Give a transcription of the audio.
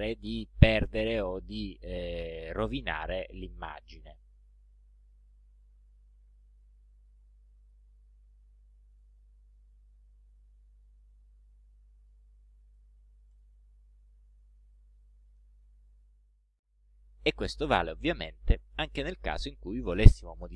di perdere o di rovinare l'immagine. E questo vale ovviamente anche nel caso in cui volessimo modificare